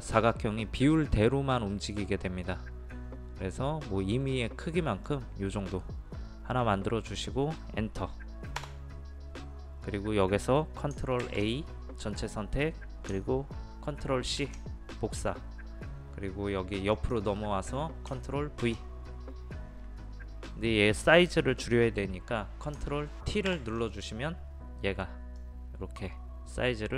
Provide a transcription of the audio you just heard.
사각형이 비율대로만 움직이게 됩니다. 그래서 뭐 임의의 크기만큼 요 정도 하나 만들어 주시고 엔터. 그리고 여기서 컨트롤 A 전체 선택, 그리고 컨트롤 C 복사, 그리고 여기 옆으로 넘어와서 컨트롤 V. 근데 얘 사이즈를 줄여야 되니까 컨트롤 T를 눌러 주시면 얘가 이렇게 사이즈를